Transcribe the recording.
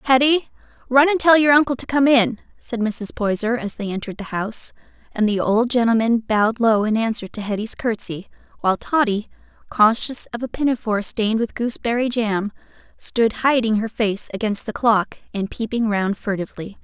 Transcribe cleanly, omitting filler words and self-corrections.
"Hetty, run and tell your uncle to come in," said Mrs. Poyser as they entered the house, and the old gentleman bowed low in answer to Hetty's curtsy, while Totty, conscious of a pinafore stained with gooseberry jam, stood hiding her face against the clock and peeping round furtively.